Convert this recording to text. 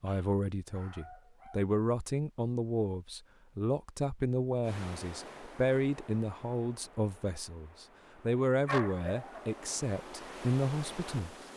I have already told you. They were rotting on the wharves, locked up in the warehouses, buried in the holds of vessels. They were everywhere except in the hospitals.